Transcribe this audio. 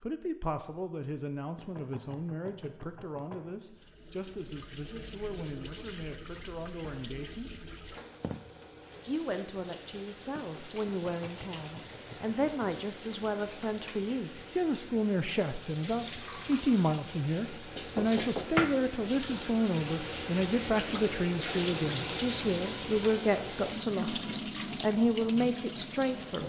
Could it be possible that his announcement of his own marriage had pricked her on to this, just as his visit to her when in liquor may have pricked her on to our engagement? You went to a lecture yourself when you were in town, and they might just as well have sent for you. He has a school near Shaston, about 18 miles from here, and I shall stay there till this is blown over, and I get back to the train school again. This year we will get Dr. Loft, and he will make it straight through.